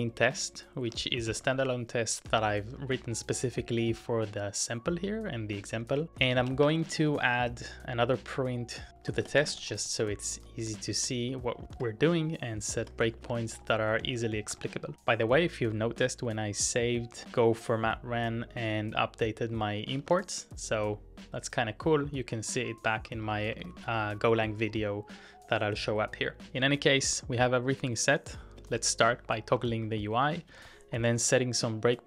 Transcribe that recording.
test, which is a standalone test that I've written specifically for the sample here and the example. And I'm going to add another print to the test just so it's easy to see what we're doing and set breakpoints that are easily explicable. By the way, if you've noticed, when I saved Go format ran and updated my imports, so that's kind of cool. You can see it back in my Golang video that I'll show up here. In any case, we have everything set. Let's start by toggling the UI and then setting some breakpoints